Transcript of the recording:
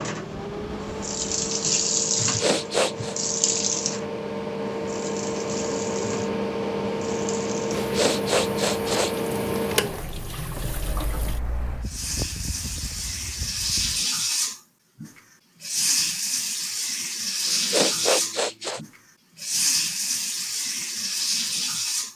(no speech)